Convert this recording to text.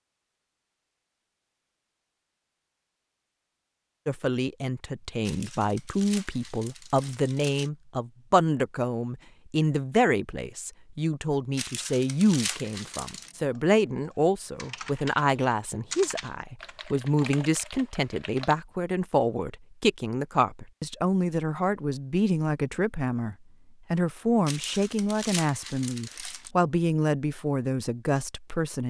Wonderfully entertained by two people of the name of Bundercombe in the very place you told me to say you came from. Sir Blaydon, also, with an eyeglass in his eye, was moving discontentedly backward and forward, kicking the carpet. Just only that her heart was beating like a trip hammer, and her form shaking like an aspen leaf, while being led before those august personages